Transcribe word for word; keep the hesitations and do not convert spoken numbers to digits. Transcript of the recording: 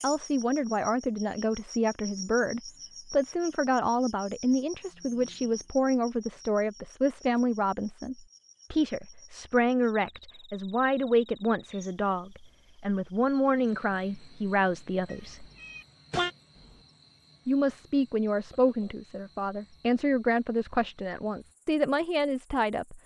Elsie wondered why Arthur did not go to see after his bird, but soon forgot all about it in the interest with which she was poring over the story of the Swiss Family Robinson. Peter sprang erect, as wide awake at once as a dog, and with one warning cry, he roused the others. "You must speak when you are spoken to," said her father. "Answer your grandfather's question at once. Say that my hand is tied up,